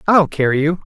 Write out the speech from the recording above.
I'll carry you.